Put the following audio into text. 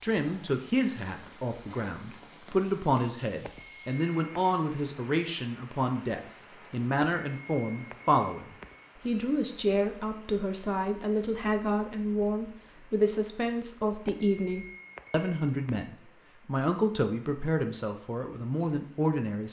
Trim took his hat off the ground, put it upon his head, and then went on with his oration upon death, in manner and form following. He drew his chair up to her side, a little haggard and worn with the suspense of the evening. 1100 men. My uncle Toby prepared himself for it with a more than ordinary